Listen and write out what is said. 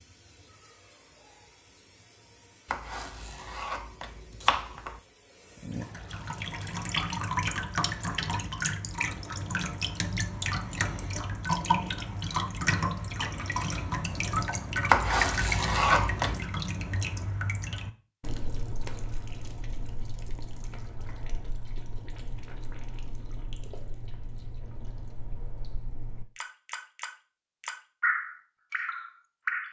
(no speech)